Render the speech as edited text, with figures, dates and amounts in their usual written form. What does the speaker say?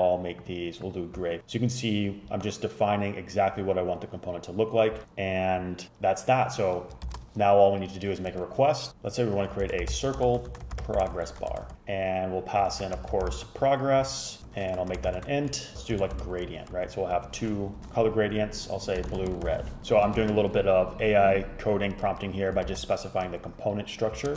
I'll make these, we'll do gray. So you can see I'm just defining exactly what I want the component to look like. And that's that. So now all we need to do is make a request. Let's say we want to create a circle progress bar, and we'll pass in, of course, progress, and I'll make that an int. Let's do like gradient, right? So we'll have 2 color gradients. I'll say blue, red. So I'm doing a little bit of AI coding prompting here by just specifying the component structure.